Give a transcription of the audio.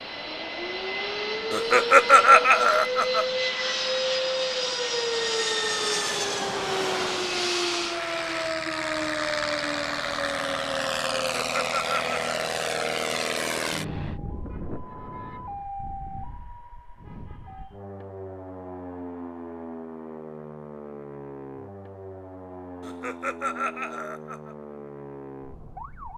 (no speech)